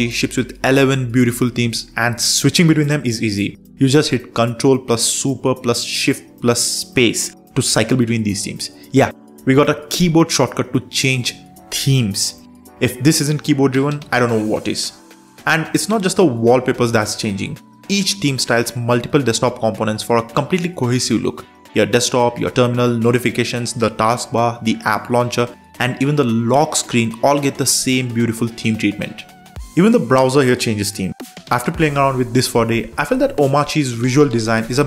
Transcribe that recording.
ships with 11 beautiful themes, and switching between them is easy. You just hit Ctrl plus Super plus Shift plus Space to cycle between these themes. Yeah, we got a keyboard shortcut to change themes. If this isn't keyboard driven, I don't know what is. And it's not just the wallpapers that's changing. Each theme styles multiple desktop components for a completely cohesive look. Your desktop, your terminal, notifications, the taskbar, the app launcher, and even the lock screen all get the same beautiful theme treatment. Even the browser here changes theme. After playing around with this for a day, I felt that Omachi's visual design is a